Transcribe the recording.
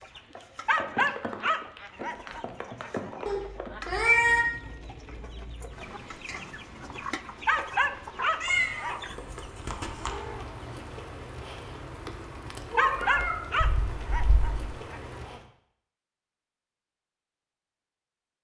(no speech)